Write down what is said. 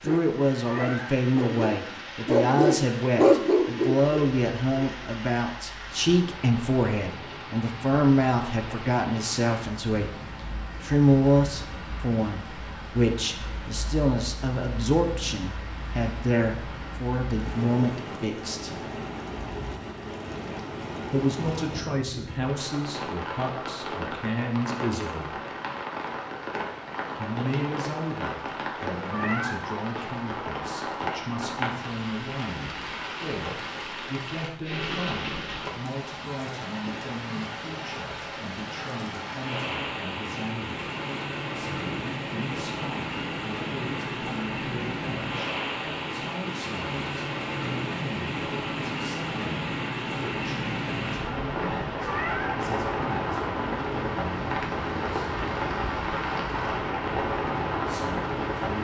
Through it was already fading away, but the eyes had wept, the glow yet hung about cheek and forehead, and the firm mouth had forgotten itself into a tremulous form, which the stillness of absorption had there for the moment fixed. There was not a trace of houses or huts or cairns visible. When the meal is over, there remains a dry carcass which must be thrown away, or, if left in the fire, might brighten in the dying future and betray the conflict and disorder. So, in the spark they built upon the clear couch tombstones in many forms of ceremony, which, to one heart, is as bright as the morning rose. So,